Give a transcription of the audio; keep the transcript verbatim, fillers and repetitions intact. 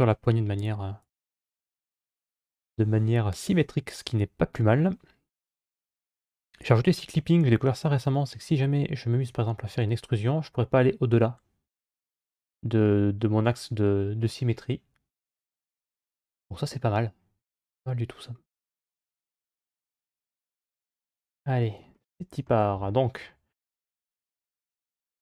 sur la poignée de manière, de manière symétrique, ce qui n'est pas plus mal. J'ai rajouté six clipping, j'ai découvert ça récemment, c'est que si jamais je m'amuse par exemple à faire une extrusion, je ne pourrais pas aller au-delà de, de mon axe de, de symétrie. Bon, ça c'est pas mal. Pas mal du tout ça. Allez, c'est y part. Donc,